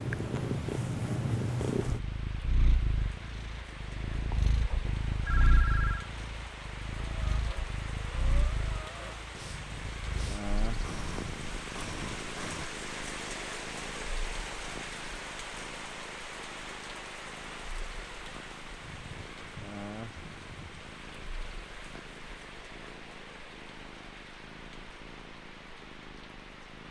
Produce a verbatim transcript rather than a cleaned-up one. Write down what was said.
(no speech)